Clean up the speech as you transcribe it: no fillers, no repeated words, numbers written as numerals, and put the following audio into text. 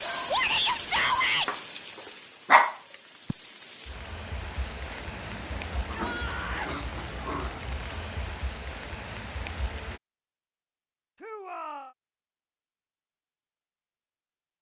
(no speech)